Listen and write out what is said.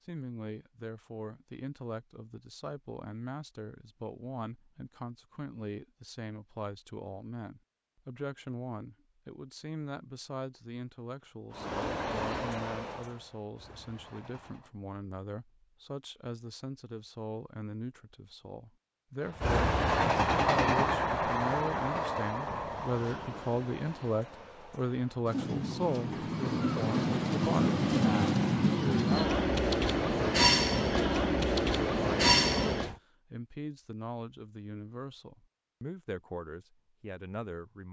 Seemingly, therefore, the intellect of the disciple and master is but one, and consequently the same applies to all men. Objection 1. It would seem that besides the intellectual soul, there are in man other souls essentially different from one another, such as the sensitive soul and the nutritive soul. Therefore, which we can merely understand, whether it be called the intellect or the intellectual soul, is the form of the body. Impedes the knowledge of the universal. Moved their quarters, he had another remark.